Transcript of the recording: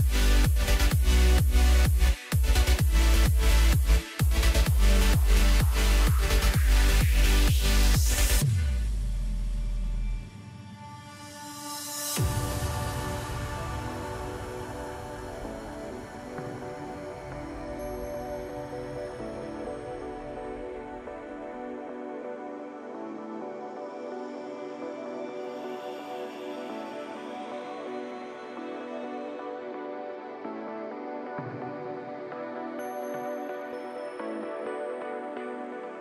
(no speech)